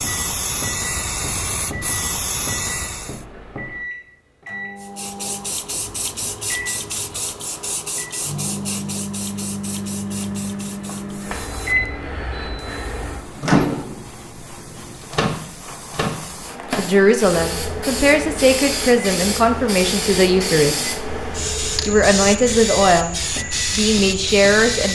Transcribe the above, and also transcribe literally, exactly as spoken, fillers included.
Jerusalem compares a sacred chrism and confirmation to the Eucharist. You were anointed with oil, being made sharers and